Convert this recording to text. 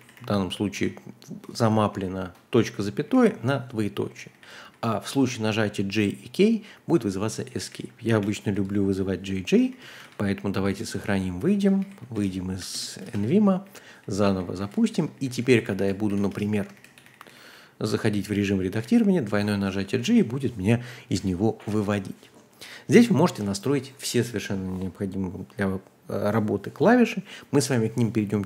в данном случае замаплена точка запятой на двоеточие. А в случае нажатия J и K будет вызываться Escape. Я обычно люблю вызывать JJ, поэтому давайте сохраним, выйдем из NVIMA, заново запустим. И теперь, когда я буду, например, заходить в режим редактирования, двойное нажатие J будет меня из него выводить. Здесь вы можете настроить все совершенно необходимые для работы клавиши. Мы с вами к ним перейдем